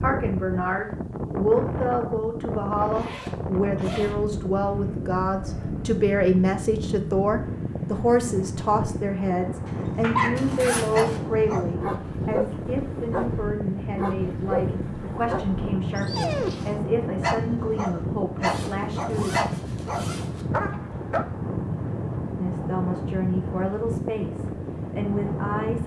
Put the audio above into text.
Hearken, Bernard, wilt thou go to Valhalla, where the heroes dwell with the gods, to bear a message to Thor? The horses tossed their heads and drew their loads bravely, as if the new burden had made it lighter. The question came sharply, as if a sudden gleam of hope had flashed through it. Yes, thou must journey for a little space, and with eyes